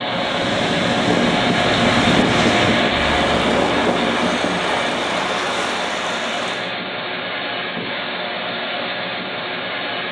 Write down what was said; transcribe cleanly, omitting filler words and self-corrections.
(no speech)